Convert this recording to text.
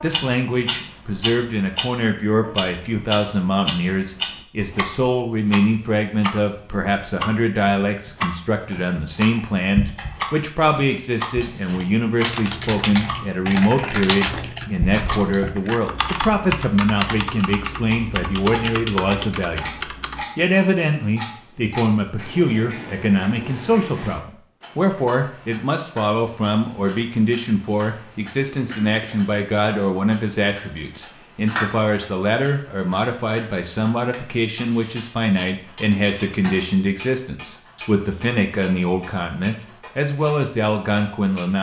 This language, preserved in a corner of Europe by a few thousand mountaineers, is the sole remaining fragment of perhaps 100 dialects constructed on the same plan, which probably existed and were universally spoken at a remote period in that quarter of the world. The profits of monopoly can be explained by the ordinary laws of value. Yet evidently, they form a peculiar economic and social problem. Wherefore, it must follow from, or be conditioned for, existence in action by God or one of his attributes, insofar as the latter are modified by some modification which is finite and has a conditioned existence. With the Finnic on the old continent, as well as the Algonquin Lenape,